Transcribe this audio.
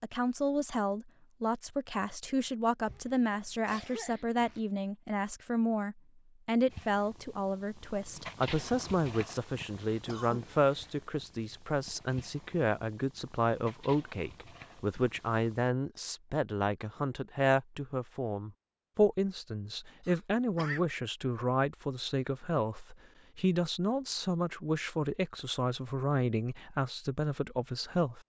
A council was held, lots were cast who should walk up to the master after supper that evening and ask for more, and it fell to Oliver Twist. I possessed my wits sufficiently to run first to Christie's press and secure a good supply of oatcake, with which I then sped like a hunted hare to her farm. For instance, if anyone wishes to ride for the sake of health, he does not so much wish for the exercise of riding as the benefit of his health.